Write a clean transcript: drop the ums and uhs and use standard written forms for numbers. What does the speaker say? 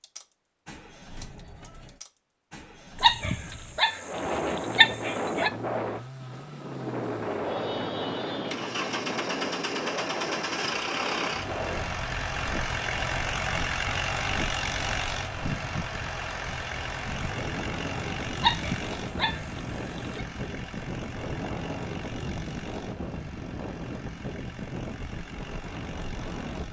(no speech)